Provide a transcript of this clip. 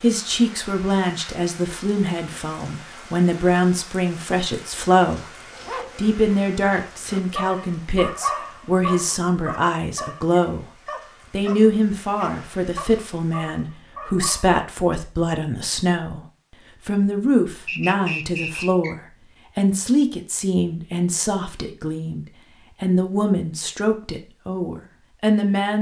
His cheeks were blanched as the flume-head foam when the brown spring freshets flow. Deep in their dark sincalcon pits were his sombre eyes aglow. They knew him far for the fitful man who spat forth blood on the snow. From the roof nigh to the floor, and sleek it seemed, and soft it gleamed, and the woman stroked it o'er, and the man